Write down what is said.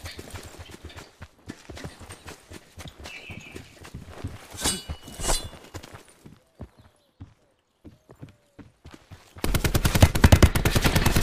(no speech)